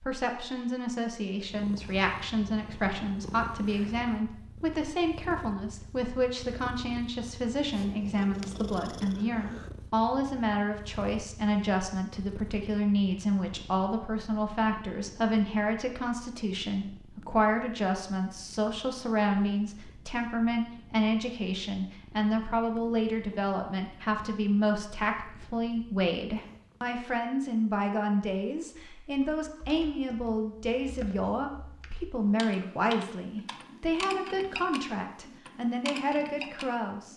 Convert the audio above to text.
Perceptions and associations, reactions and expressions ought to be examined with the same carefulness with which the conscientious physician examines the blood and the urine. All is a matter of choice and adjustment to the particular needs in which all the personal factors of inherited constitution, acquired adjustments, social surroundings, temperament, and education, and their probable later development have to be most tactfully weighed. My friends, in bygone days, in those amiable days of yore, people married wisely. They had a good contract, and then they had a good carouse.